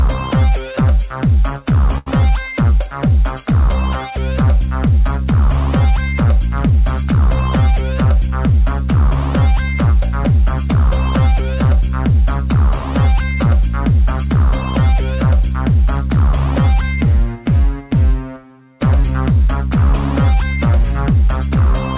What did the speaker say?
(no speech)